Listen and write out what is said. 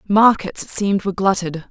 Markets, it seemed, were glutted.